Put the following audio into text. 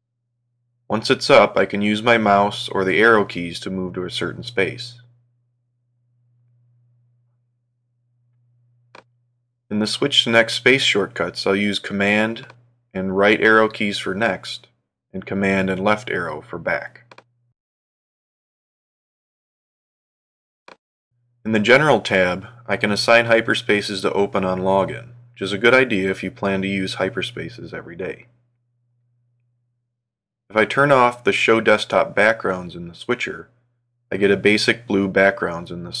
Once it's up, I can use my mouse or the arrow keys to move to a certain space. In the Switch to Next space shortcuts, I'll use Command and right arrow keys for next, and Command and left arrow for back. In the General tab, I can assign hyperspaces to open on login, which is a good idea if you plan to use hyperspaces every day. If I turn off the Show Desktop Backgrounds in the switcher, I get a basic blue backgrounds in the